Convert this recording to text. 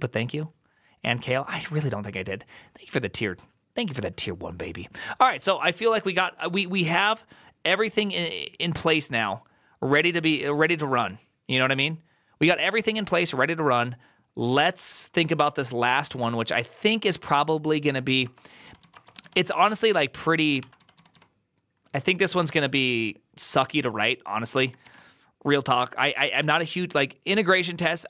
but thank you. And Kale, I really don't think I did. Thank you for the tier. Thank you for that tier 1, baby. All right, so I feel like we have everything in place now, ready to run. You know what I mean? We got everything in place, ready to run. Let's think about this last one, which I think is probably going to be. It's honestly like pretty. I think this one's going to be sucky to write, honestly. Real talk. I'm not a huge, like, integration tests.